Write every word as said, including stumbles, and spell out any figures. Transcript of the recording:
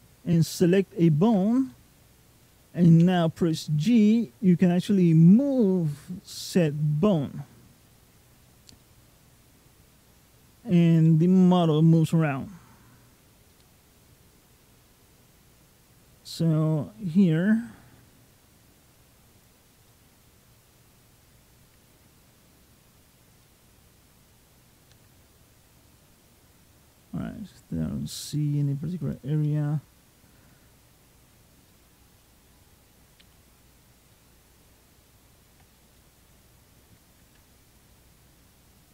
and select a bone. And now press G, you can actually move said bone. And the model moves around. So here, all right, I don't see any particular area.